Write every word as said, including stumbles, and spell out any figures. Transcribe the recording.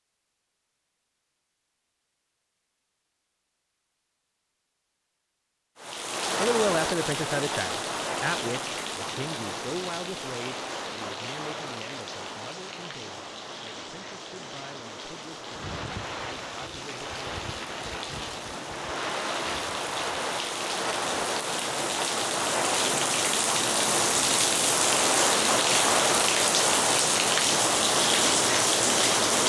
A little while after the princess had a child, at which the king grew so wild with rage that he was near making the end of both mother and baby, that the princess stood by when the pig was born, and thought of it